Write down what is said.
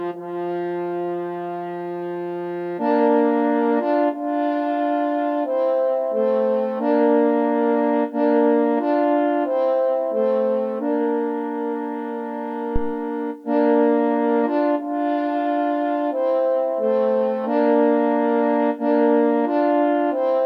(no speech)